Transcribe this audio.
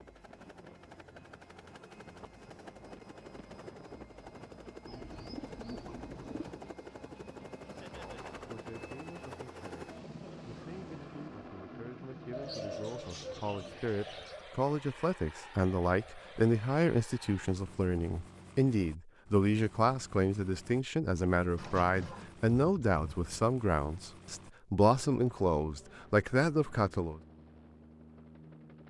College spirit, college athletics, and the like than the higher institutions of learning. Indeed, the leisure class claims the distinction as a matter of pride, and no doubt with some grounds. Blossom enclosed, like that of Catullus.